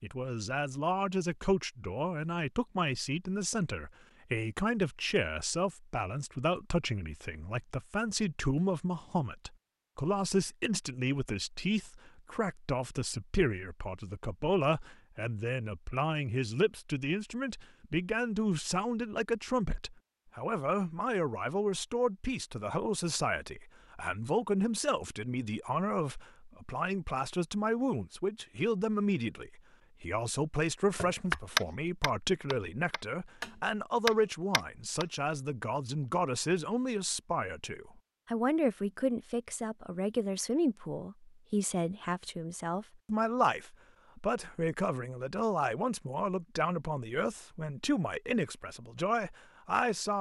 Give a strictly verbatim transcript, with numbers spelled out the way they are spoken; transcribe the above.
It was as large as a coach door, and I took my seat in the centre, a kind of chair self-balanced without touching anything, like the fancied tomb of Mahomet. Colossus instantly with his teeth cracked off the superior part of the cupola, and then, applying his lips to the instrument, began to sound it like a trumpet. However, my arrival restored peace to the whole society, and Vulcan himself did me the honour of applying plasters to my wounds, which healed them immediately. He also placed refreshments before me, particularly nectar, and other rich wines, such as the gods and goddesses only aspire to. I wonder if we couldn't fix up a regular swimming pool, he said half to himself. My life. But, recovering a little, I once more looked down upon the earth, when, to my inexpressible joy, I saw